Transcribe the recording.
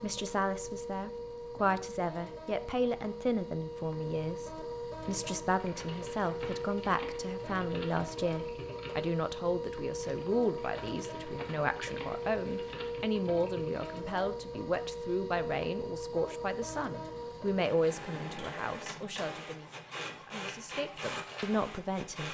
Mistress Alice was there, quiet as ever, yet paler and thinner than in former years. Mistress Babington herself had gone back to her family last year. I do not hold that we are so ruled by these that we have no action of our own, any more than we are compelled to be wet through by rain or scorched by the sun. We may always come into a house or shelter beneath a tree and thus escape them. It did not prevent him